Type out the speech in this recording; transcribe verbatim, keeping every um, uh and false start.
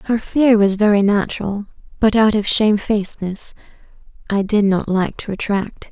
Her fear was very natural, but out of shamefacedness, I did not like to retract.